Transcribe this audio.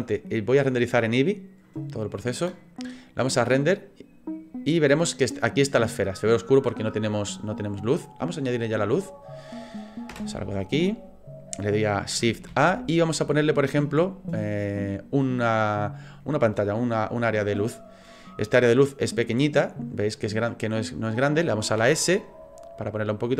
Voy a renderizar en Eevee todo el proceso. Le vamos a render y veremos que aquí está la esfera. Se ve oscuro porque no tenemos luz. Vamos a añadirle ya la luz. Salgo de aquí. Le doy a Shift A y vamos a ponerle, por ejemplo, una pantalla, un área de luz. Esta área de luz es pequeñita, veis que no es grande. Le damos a la S para ponerla un poquito